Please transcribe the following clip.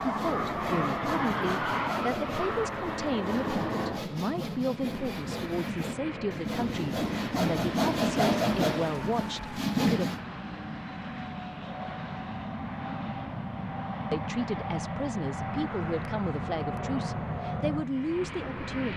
Report, very importantly, that the papers contained in the packet might be of importance towards the safety of the country, and that the officers, if well watched, could have treated as prisoners people who had come with a flag of truce. They would lose the opportunity